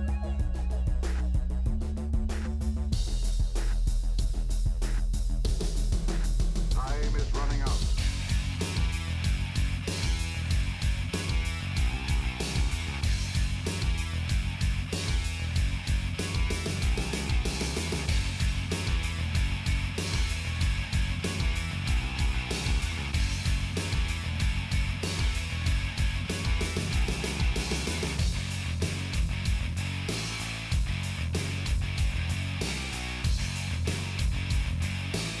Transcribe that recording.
(no speech)